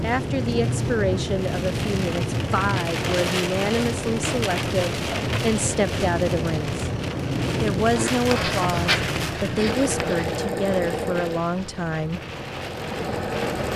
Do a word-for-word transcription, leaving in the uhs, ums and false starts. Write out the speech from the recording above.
After the expiration of a few minutes, five were unanimously selected and stepped out of the rings. There was no applause, but they whispered together for a long time.